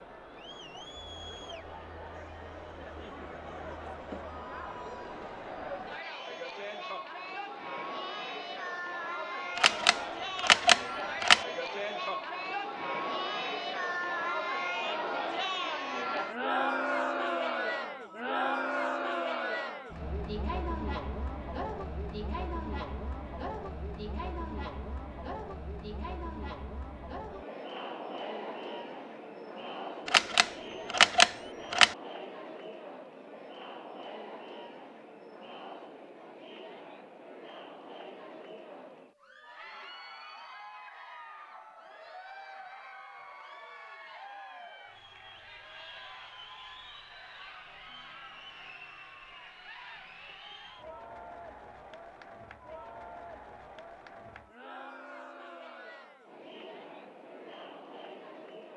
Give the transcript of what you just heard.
(no speech)